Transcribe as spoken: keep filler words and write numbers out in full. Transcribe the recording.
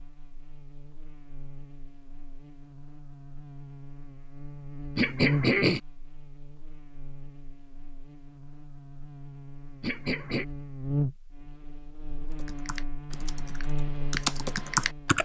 (no speech)